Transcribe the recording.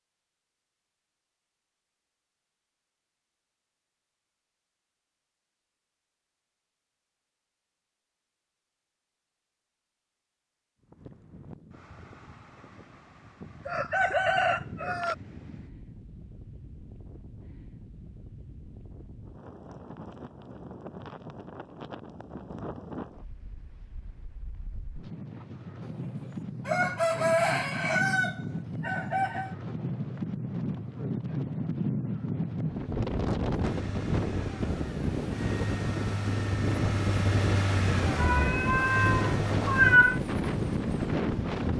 (no speech)